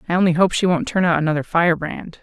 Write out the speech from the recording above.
I only hope she won't turn out another firebrand.